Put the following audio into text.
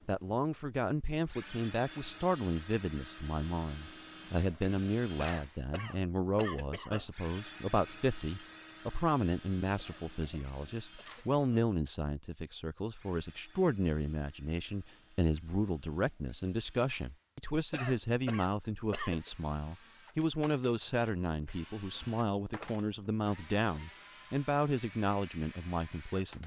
That long-forgotten pamphlet came back with startling vividness to my mind. I had been a mere lad then, and Moreau was, I suppose, about 50, a prominent and masterful physiologist, well known in scientific circles for his extraordinary imagination and his brutal directness in discussion. He twisted his heavy mouth into a faint smile. He was one of those saturnine people who smile with the corners of the mouth down, and bowed his acknowledgment of my complacence.